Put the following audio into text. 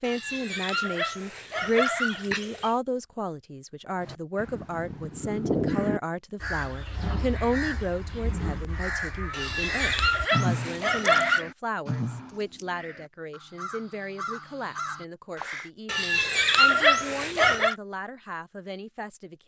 Fancy and imagination, grace and beauty, all those qualities which are to the work of art what scent and color are to the flower, can only grow towards heaven by taking root in earth. Muslins and natural flowers, which latter decorations invariably collapsed in the course of the evening, and were worn during the latter half of any festive occasion,